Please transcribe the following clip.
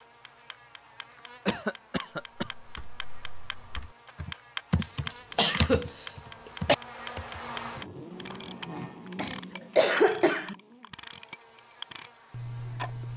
(no speech)